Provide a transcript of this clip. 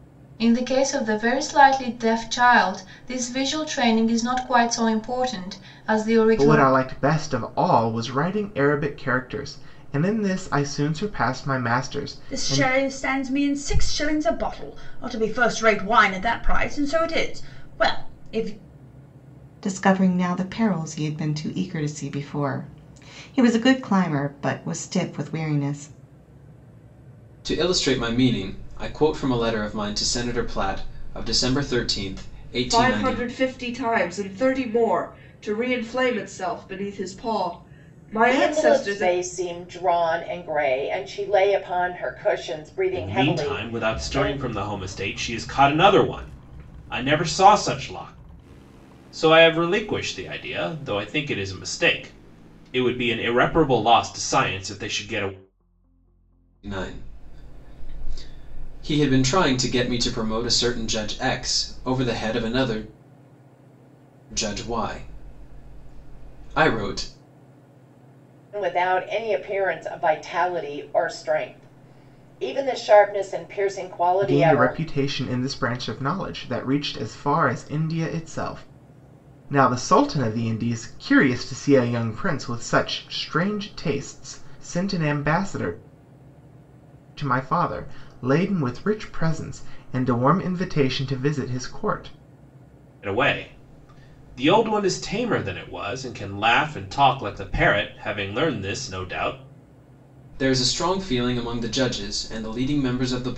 In the case of the very slightly deaf child, this visual training is not quite so important as the auricular. But what I liked best of all was writing Arabic characters, and in this I soon surpassed my masters. This sherry stands me in 6 shillings a bottle. Ought to be first-rate wine at that price, and so it is. Well, if... Discovering now the perils he had been too eager to see before. He was a good climber, but was stiff with weariness. To illustrate my meaning, I quote from a letter of mine to Senator Platt of December 13th, 1890. 550 times and 30 more to re-inflame itself beneath his paw. My ancestors' face seemed drawn and gray, and she lay upon her cushions, breathing heavily. Meantime, without stirring from the home estate, she has caught another one. I never saw such luck. So I have relinquished the idea, though I think it is a mistake. It would be an irreparable loss to science if they should get away. 9. He had been trying to get me to promote a certain Judge X over the head of another Judge Y. I wrote, without any appearance of vitality or strength. Even the sharpness and piercing quality gained a reputation in this branch of knowledge that reached as far as India itself. Now the Sultan of the Indies, curious to see a young prince with such strange tastes, sent an ambassador to my father, laden with rich presents, and a warm invitation to visit his court. Away. The old one is tamer than it was, and can laugh and talk like the parrot, having learned this, no doubt. There is a strong feeling among the judges and the leading members of the